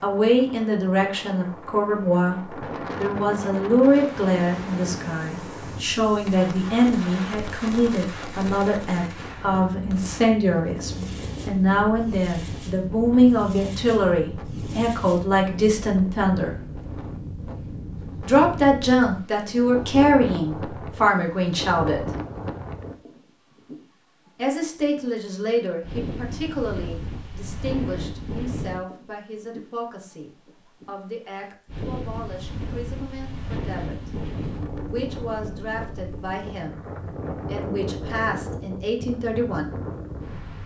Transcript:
Away in the direction of Courbevoie there was a lurid glare in the sky, showing that the enemy had committed another act of incendiarism, and now and then the booming of artillery echoed like distant thunder. "Drop that junk that you are carrying!" Farmer Green shouted. As a state legislator, he particularly distinguished himself by his advocacy of the act to abolish imprisonment for debit, which was drafted by him and which passed in 1831.